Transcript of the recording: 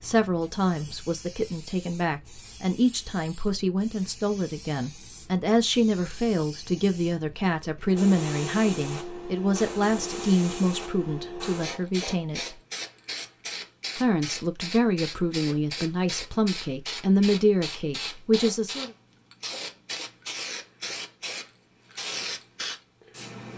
Several times was the kitten taken back, and each time pussy went and stole it again; and as she never failed to give the other cat a preliminary hiding, it was at last deemed most prudent to let her retain it. Clarence looked very approvingly at the nice plum cake and the Madeira cake, which is a sort of